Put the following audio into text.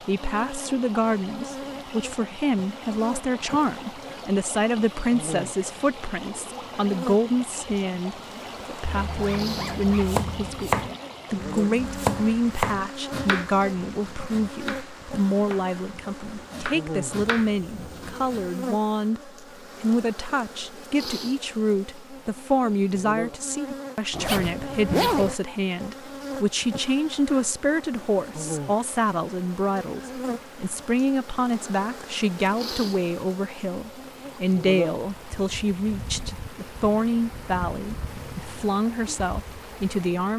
They passed through the gardens, which for him had lost their charm, and the sight of the princess's footprints on the golden sand, the pathway renewed his grief. The great green patch in the garden will prove you a more lively company. Take this little mini colored wand, and with a touch, give to each root the form you desire to see. A fresh turnip hidden close at hand, which she changed into a spirited horse, all saddled and bridled, and springing upon its back, she galloped away over hill and dale till she reached the thorny valley and flung herself into the arms